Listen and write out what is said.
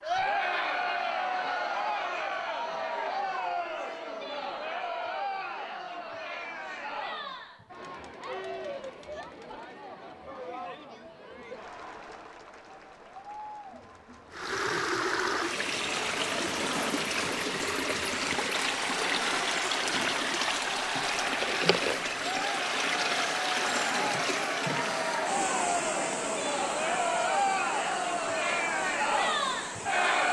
(no speech)